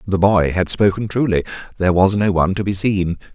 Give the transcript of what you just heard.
The boy had spoken truly. There was no one to be seen.